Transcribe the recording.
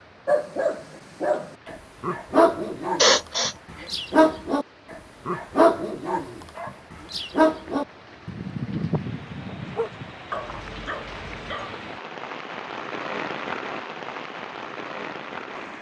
(no speech)